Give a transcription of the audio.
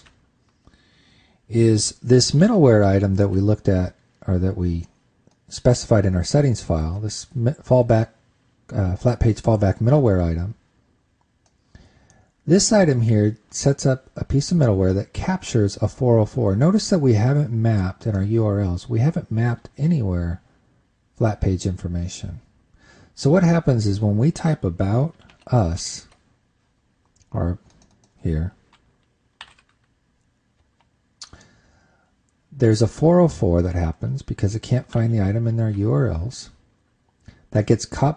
is this middleware item that we looked at, or that we specified in our settings file, this flat page fallback middleware item. This item here sets up a piece of middleware that captures a 404. Notice that we haven't mapped in our URLs, we haven't mapped anywhere flat page information. So what happens is when we type about us, or here, there's a 404 that happens because it can't find the item in their URLs. That gets copied